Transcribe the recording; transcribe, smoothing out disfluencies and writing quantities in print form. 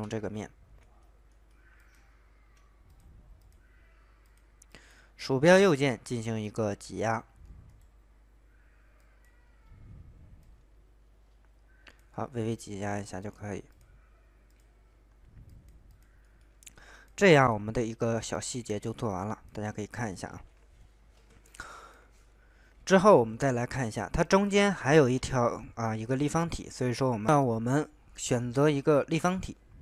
用这个面。鼠标右键进行一个挤压。好，微微挤压一下就可以。这样我们的一个小细节就做完了，大家可以看一下啊。之后我们再来看一下，它中间还有一个立方体，所以说我们选择一个立方体。